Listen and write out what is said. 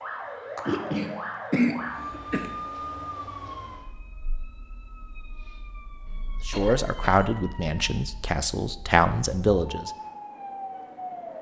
The shores are crowded with mansions, castles, towns, and villages.